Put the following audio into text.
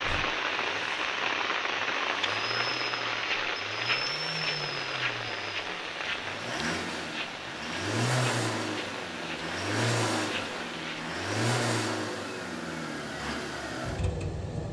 (no speech)